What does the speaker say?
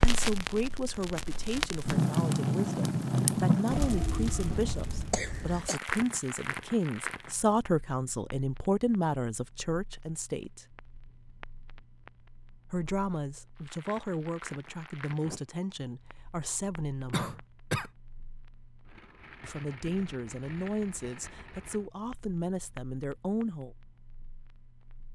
And so great was her reputation of her knowledge and wisdom that not only priests and bishops, but also princes and kings sought her counsel in important matters of church and state. Her dramas, which of all her works have attracted the most attention, are 7 in number. From the dangers and annoyances that so often menace them in their own home,